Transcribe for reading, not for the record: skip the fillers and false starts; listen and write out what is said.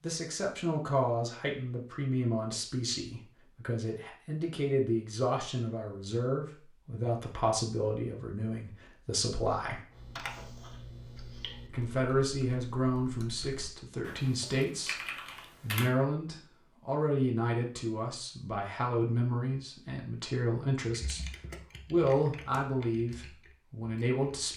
This exceptional cause heightened the premium on specie because it indicated the exhaustion of our reserve without the possibility of renewing the supply. The Confederacy has grown from 6 to 13 states. Maryland, already united to us by hallowed memories and material interests, will, I believe, when enabled to